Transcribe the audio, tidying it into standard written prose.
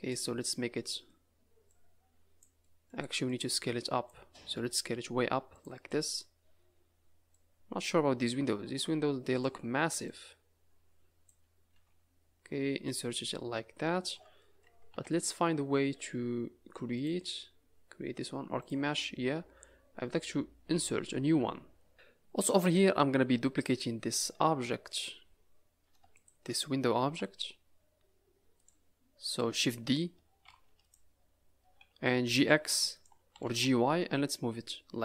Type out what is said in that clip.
Okay, so let's make it, actually we need to scale it up, so let's scale it way up like this. Not sure about these windows, they look massive. Okay, insert it like that, but let's find a way to create this one, Archimesh. Yeah, I would like to insert a new one. Also over here I'm gonna be duplicating this object, this window object. So Shift D and GX or GY, and let's move it like